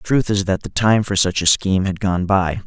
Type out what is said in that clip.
Truth is that the time for such a scheme had gone by.